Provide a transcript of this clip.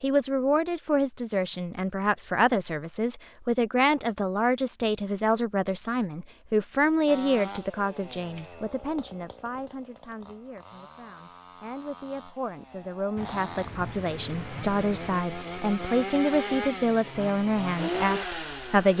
He was rewarded for his desertion, and perhaps for other services, with a grant of the large estate of his elder brother Simon, who firmly adhered to the cause of James, with a pension of £500 a year from the crown, and with the abhorrence of the Roman Catholic population. Daughters sighed, and placing the receipted bill of sale in her hands, asked, "Have they